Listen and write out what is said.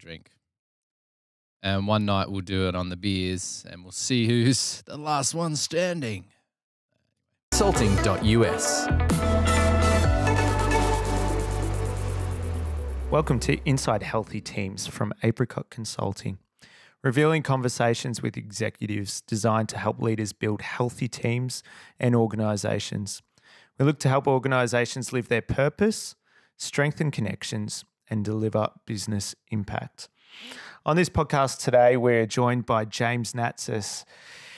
drink. And one night we'll do it on the beers and we'll see who's the last one standing. Salting.us. Welcome to Inside Healthy Teams from Apricot Consulting, revealing conversations with executives designed to help leaders build healthy teams and organisations. We look to help organisations live their purpose, strengthen connections, and deliver business impact. On this podcast today, we're joined by James Natsas.